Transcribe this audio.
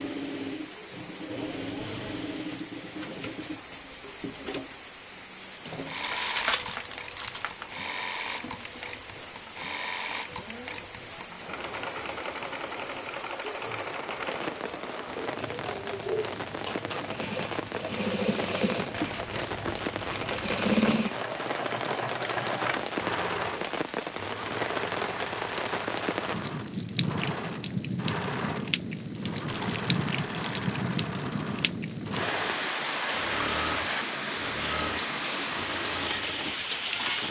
(no speech)